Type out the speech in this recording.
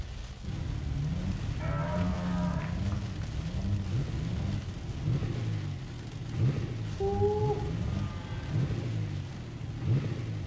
(no speech)